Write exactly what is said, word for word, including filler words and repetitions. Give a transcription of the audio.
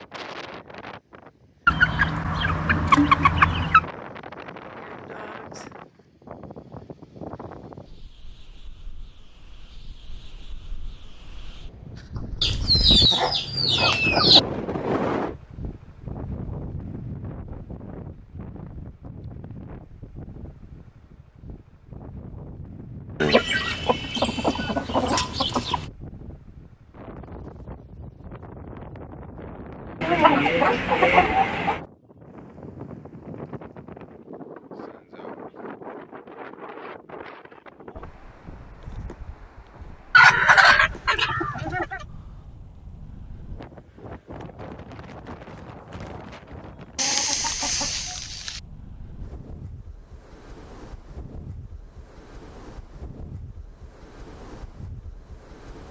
Your dogs. Sun's out.